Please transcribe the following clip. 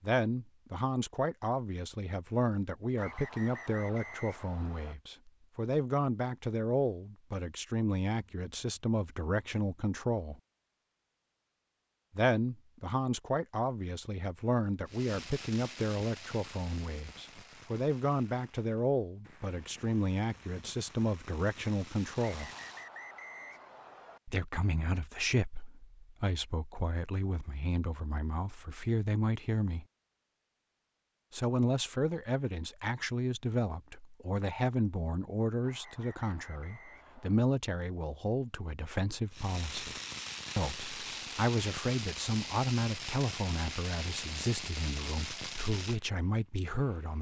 Then the Hans quite obviously have learned that we are picking up their electrophone waves, for they've gone back to their old, but extremely accurate, system of directional control. Then the Hans quite obviously have learned that we are picking up their electrophone waves, for they've gone back to their old, but extremely accurate, system of directional control. "They're coming out of the ship," I spoke quietly with my hand over my mouth for fear they might hear me. So unless further evidence actually is developed, or the heaven-born orders to the contrary, the military will hold to a defensive policy. Note, I was afraid that some automatic telephone apparatus existed in the room through which I might be heard on